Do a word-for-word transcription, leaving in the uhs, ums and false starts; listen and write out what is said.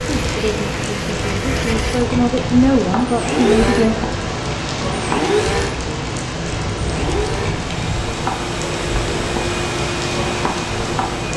We've spoken of it to no one, but he made it in.